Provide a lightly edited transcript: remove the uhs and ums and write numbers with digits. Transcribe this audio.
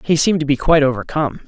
He seemed to be quite overcome.